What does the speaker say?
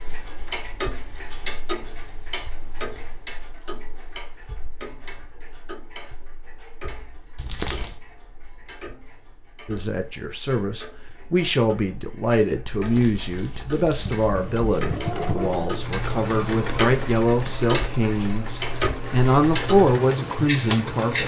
Is at your service. We shall be delighted to amuse you to the best of our ability. The walls were covered with bright yellow silk hangings, and on the floor was a crimson carpet.